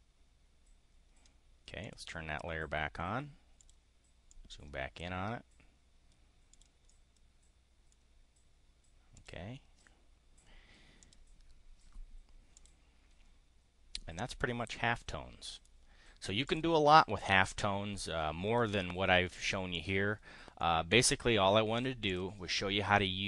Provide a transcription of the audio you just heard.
Okay, let's turn that layer back on. Zoom back in on it. Okay. And that's pretty much halftones. So you can do a lot with halftones, more than what I've shown you here. Basically, all I wanted to do was show you how to use